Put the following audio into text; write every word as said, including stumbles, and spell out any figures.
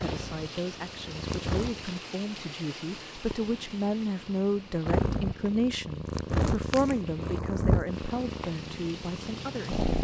set aside those actions which really conform to duty, but to which men have no direct inclination, performing them because they are impelled thereto by some other inclination.